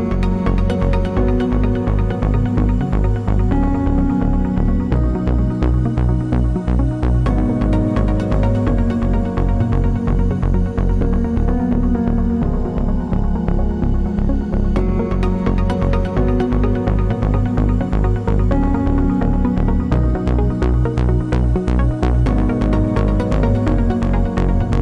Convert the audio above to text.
(no speech)